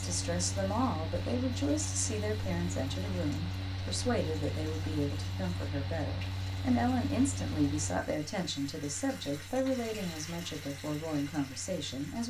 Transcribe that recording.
distressed them all, but they rejoiced to see their parents enter the room, persuaded that they would be able to comfort her better, and Ellen instantly besought their attention to the subject by relating as much of the foregoing conversation as